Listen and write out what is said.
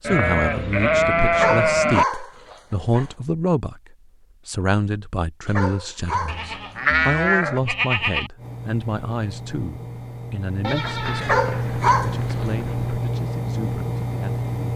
Soon, however, we reached a pitch less steep, the haunt of the roebuck, surrounded by tremulous shadows. I always lost my head, and my eyes too, in an immense display which explained the prodigious exuberance